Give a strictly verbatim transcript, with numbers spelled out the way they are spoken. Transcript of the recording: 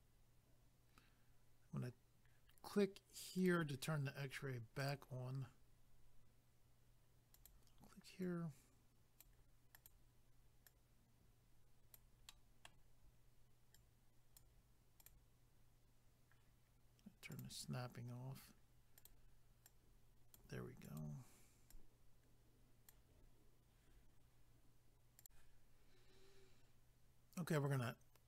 I'm going to click here to turn the X-ray back on. Click here. Turn the snapping off. There we go. Okay, we're going to